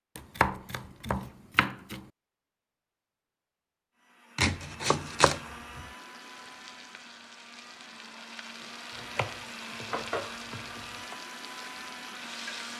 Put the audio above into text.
(no speech)